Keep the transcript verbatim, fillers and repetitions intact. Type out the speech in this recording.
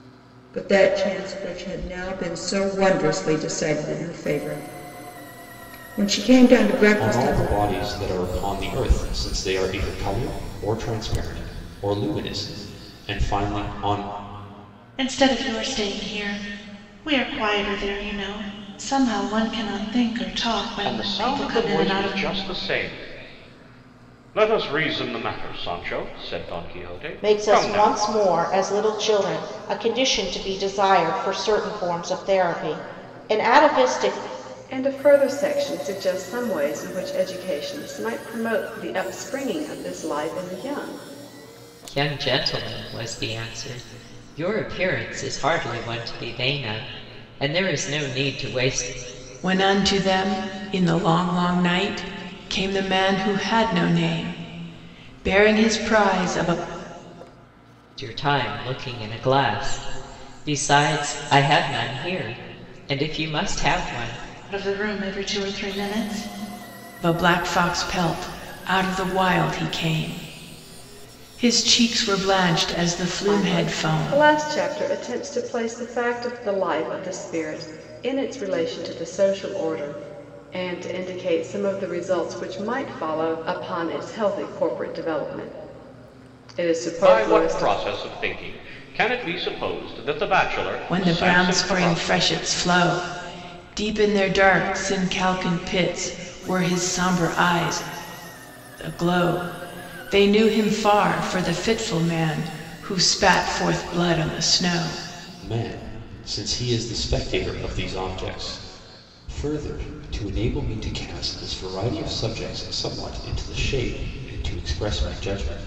But that chance which had now been so wondrously decided in her favor. When she came down to breakfast... On all the bodies that are upon the earth, since they are either colored, or transparent, or luminous, and finally on... Instead of your staying here, we are quieter there, you know. Somehow one cannot think or talk when and the sound people come of the in and out of... just the same. Let us reason the matter, Sancho, said Don Quixote. Makes us Come once now. more as little children, a condition to be desired for certain forms of therapy. An atavistic... And a further section suggests some ways in which educationists might promote the upspringing of this life in the young. Young gentlemen, was the answer, your appearance is hardly one to be vain of, and there is no need to waste it. When unto them, in the long, long night, came the man who had no name, bearing his prize of a... Your time looking in a glass. Besides, I have none here, and if you must have one... Out of the room every two or three minutes. The black fox pelt, out of the wild he came. His cheeks were blanched as the flume-head foam. The last chapter attempts to place the fact of the life of the spirit in its relation to the social order, and to indicate some of the results which might follow upon its healthy corporate development. It is supposed By what process of thinking can it be supposed that the bachelor... When the brown spring freshets flow, deep in their dark sincalcant pits were his somber eyes aglow. They knew him far for the fitful man who spat forth blood on the snow. Man, since he is the spectator of these objects. Further, to enable me to cast this variety of subjects somewhat into the shade and to express my judgment,